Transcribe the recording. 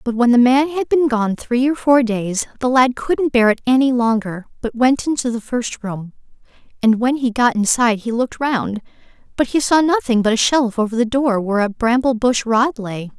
But when the man had been gone 3 or 4 days, the lad couldn't bear it any longer, but went into the first room. And when he got inside, he looked round, but he saw nothing but a shelf over the door where a bramble bush rod lay.